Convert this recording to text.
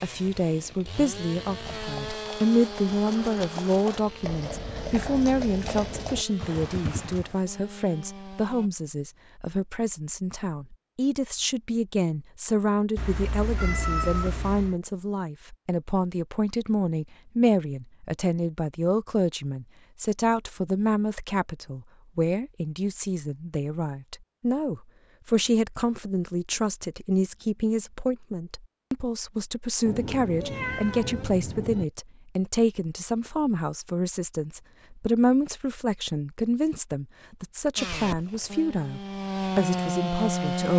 A few days were busily occupied amid the number of law documents before Marian felt sufficiently at ease to advise her friends, the Holmeses, of her presence in town. Edith should be again surrounded with the elegancies and refinements of life; and upon the appointed morning Marian, attended by the old clergyman, set out for the mammoth capital, where, in due season, they arrived. No, for she had confidently trusted in his keeping his appointment. The impulse was to pursue the carriage and get you placed within it, and taken to some farmhouse for assistance; but a moment's reflection convinced them that such a plan was futile, as it was impossible to